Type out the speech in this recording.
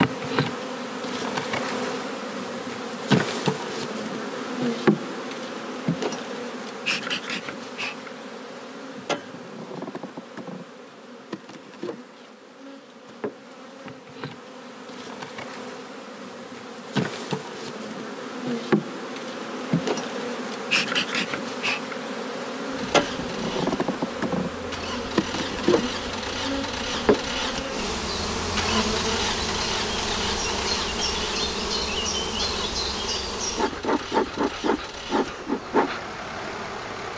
(no speech)